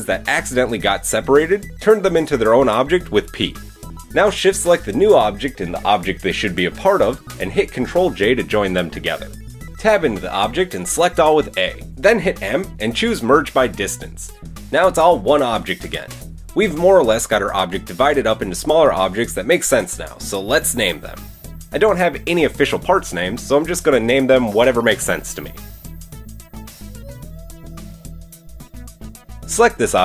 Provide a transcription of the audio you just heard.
that accidentally got separated turned them into their own object with P. Now shift select the new object in the object they should be a part of, and hit Ctrl J to join them together. Tab into the object and select all with A. Then hit M and choose Merge by Distance. Now it's all one object again. We've more or less got our object divided up into smaller objects that make sense now, so let's name them. I don't have any official parts names, so I'm just going to name them whatever makes sense to me. Select this object